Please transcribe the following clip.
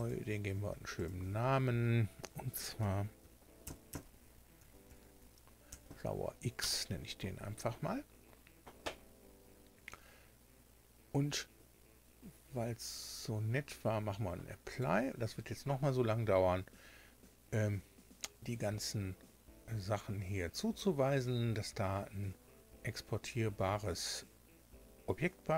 Den geben wir einen schönen Namen. Und zwar Sauer X nenne ich den einfach mal. Und weil es so nett war, machen wir ein Apply. Das wird jetzt nochmal so lang dauern, die ganzen Sachen hier zuzuweisen, dass da ein exportierbares Objekt